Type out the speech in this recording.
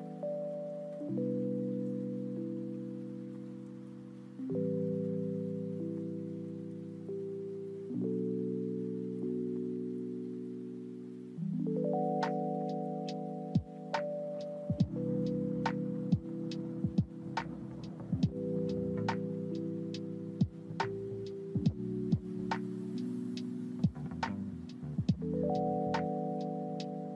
(no speech)